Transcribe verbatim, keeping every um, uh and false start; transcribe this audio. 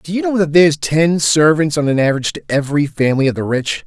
Do you know that there's ten servants on an average to every family of the rich?